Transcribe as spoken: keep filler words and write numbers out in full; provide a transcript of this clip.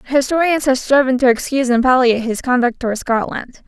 Historians have striven to excuse and palliate his conduct towards Scotland.